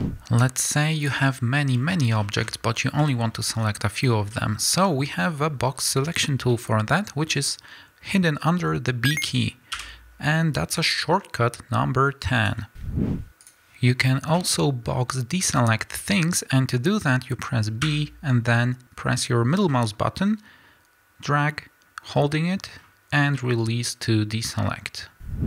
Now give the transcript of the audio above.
Let's say you have many objects, but you only want to select a few of them. So we have a box selection tool for that, which is hidden under the B key. And that's a shortcut number 10. You can also box deselect things, and to do that you press B and then press your middle mouse button, drag, holding it, and release to deselect.